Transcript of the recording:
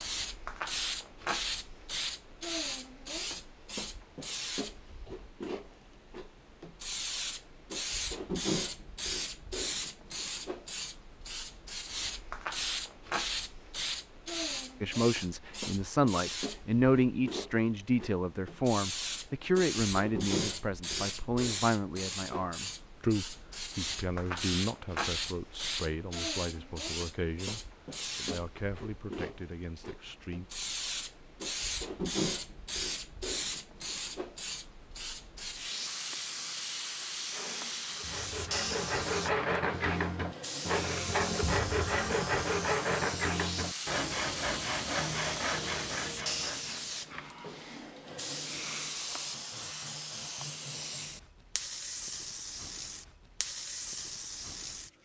Motions in the sunlight, and noting each strange detail of their form, the curate reminded me of his presence by pulling violently at my arm. True, these pianos do not have their throats sprayed on the slightest possible occasion, but they are carefully protected against extreme...